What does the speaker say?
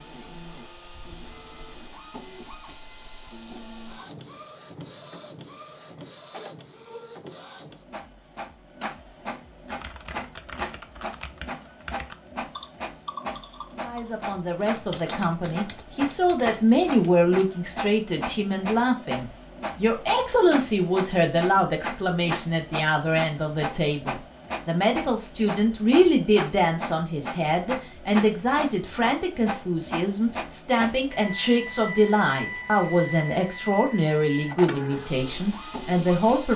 Eyes upon the rest of the company, he saw that many were looking straight at him and laughing. "Your Excellency!" was heard a loud exclamation at the other end of the table. The medical student really did dance on his head and excited frantic enthusiasm, stamping and shrieks of delight. That was an extraordinarily good imitation, and the whole